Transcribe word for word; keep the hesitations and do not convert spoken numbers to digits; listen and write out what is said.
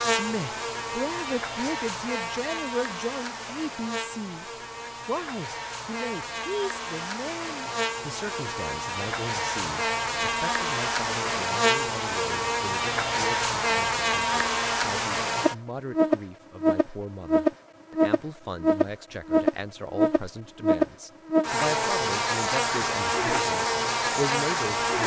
Smith, David created the General Joint A B C. Why? Great, he's the man. The circumstance of my going to sea affected my father in a very other way than the moderate grief of my poor mother, an ample fund in my exchequer to answer all present demands, by a providence in investors and persons, was enabled to